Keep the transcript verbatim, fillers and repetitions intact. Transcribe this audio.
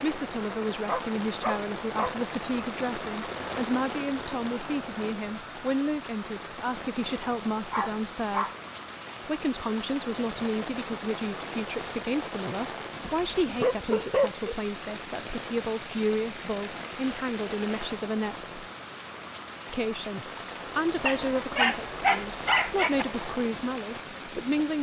Mister Tulliver was resting in his chair a little after the fatigue of dressing, and Maggie and Tom were seated near him, when Luke entered to ask if he should help master downstairs. Wicken's conscience was not uneasy because he had used a few tricks against the miller. Why should he hate that unsuccessful plaintiff, that pitiable, furious bull, entangled in the meshes of a net? Occasion, and a pleasure of a complex kind, not made up of crude malice, but mingling